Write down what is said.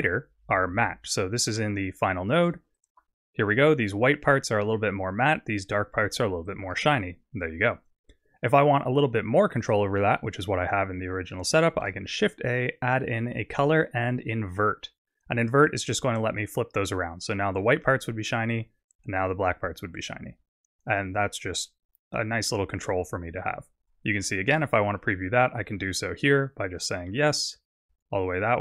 are matte. So this is in the final node. Here we go. These white parts are a little bit more matte. These dark parts are a little bit more shiny. There you go. If I want a little bit more control over that, which is what I have in the original setup, I can Shift A, add in a color, and invert. An invert is just going to let me flip those around. So now the white parts would be shiny, and now the black parts would be shiny. And that's just a nice little control for me to have. You can see again, if I want to preview that, I can do so here by just saying yes, all the way that way.